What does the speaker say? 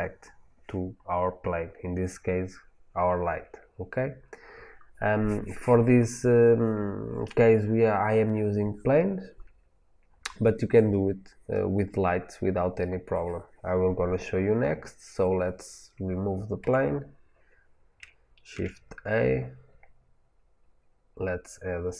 to our plane, in this case our light. Okay, for this case I am using planes, but you can do it with lights without any problem. I will gonna show you next. So let's remove the plane, Shift A, let's add a